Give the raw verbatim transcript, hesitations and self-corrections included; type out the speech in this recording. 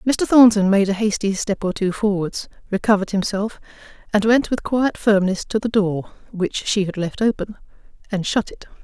Mister Thornton made a hasty step or two forwards, recovered himself, and went with quiet firmness to the door, which she had left open, and shut it.